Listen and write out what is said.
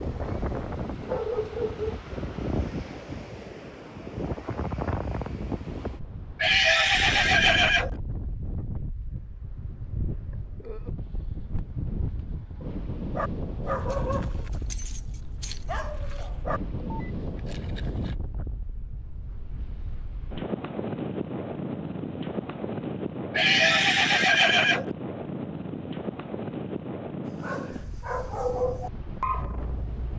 (no speech)